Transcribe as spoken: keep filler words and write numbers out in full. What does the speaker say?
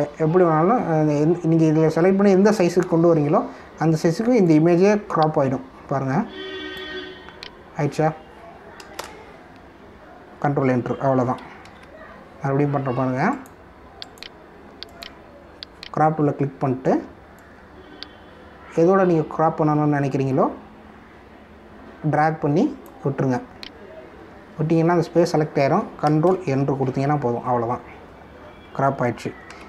எப்படி வேணாலும் நீங்கள் இதில் செலக்ட் பண்ணி எந்த சைஸுக்கு கொண்டு வரீங்களோ அந்த சைஸுக்கு இந்த இமேஜே க்ராப் ஆகிடும். பாருங்கள், ஆயிடுச்சா? கண்ட்ரோல் என்ட்ரு, அவ்வளோதான். மறுபடியும் பண்ணுற பாருங்கள், க்ராப் உள்ள கிளிக் பண்ணிட்டு எதோட நீங்கள் க்ராப் பண்ணணும்னு நினைக்கிறீங்களோ ட்ராக் பண்ணி விட்டுருங்க. விட்டிங்கன்னா அந்த ஸ்பேஸ் செலக்ட் ஆகிரும். கண்ட்ரோல் என்ட்ரு கொடுத்தீங்கன்னா போதும், அவ்வளோதான், க்ராப் ஆகிடுச்சு.